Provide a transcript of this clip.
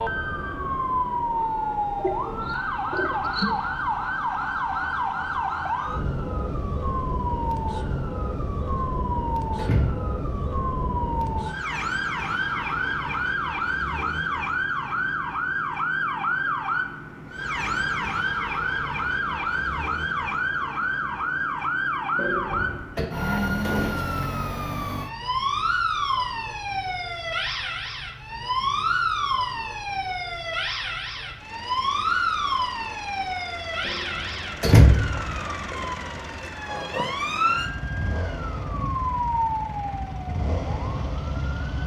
(no speech)